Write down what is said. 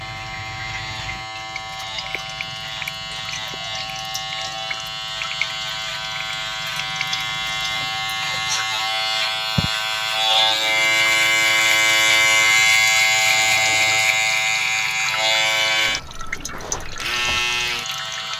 (no speech)